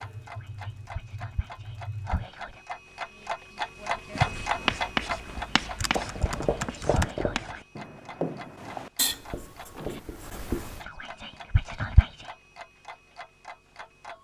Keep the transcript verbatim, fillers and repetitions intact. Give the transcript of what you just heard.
(no speech)